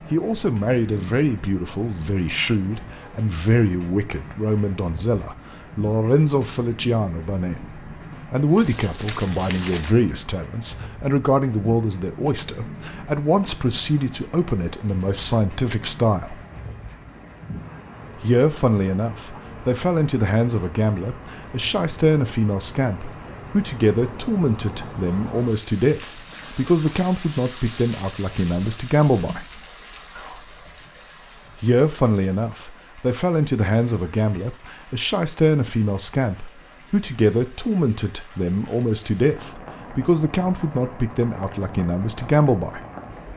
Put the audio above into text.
He also married a very beautiful, very shrewd, and very wicked Roman donzella, Lorenzo Feliciano by name. And the worthy couple, combining their various talents and regarding the world as their oyster, at once proceeded to open it in the most scientific style. Here, funnily enough, they fell into the hands of a gambler, a shyster and a female scamp, who together tormented them almost to death, because the Count would not pick them out lucky numbers to gamble by. Here, funnily enough, they fell into the hands of a gambler, a shyster and a female scamp, who together tormented them almost to death, because the Count would not pick them out lucky numbers to gamble by.